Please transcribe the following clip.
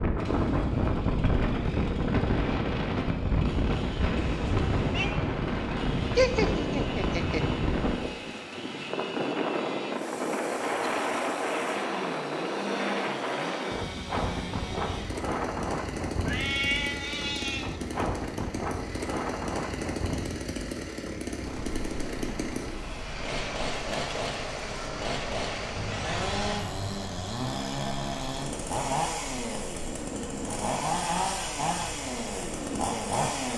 (no speech)